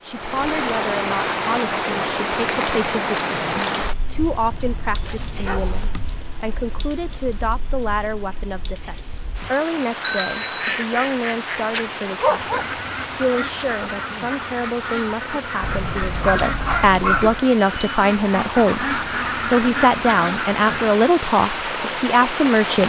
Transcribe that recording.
She pondered whether or not honesty should take the place of deceit, too often practiced in women, and concluded to adopt the latter weapon of defense. Early next day, the young man started for the castle, feeling sure that some terrible thing must have happened to his brother. Ad was lucky enough to find him at home, so he sat down, and after a little talk, he asked the merchant